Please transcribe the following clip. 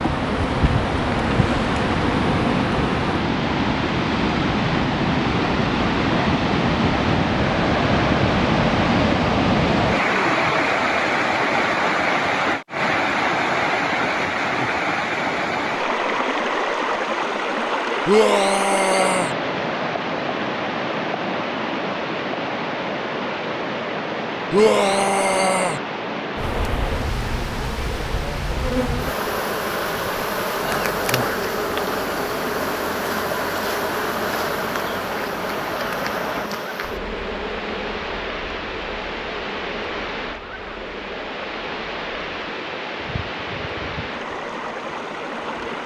(no speech)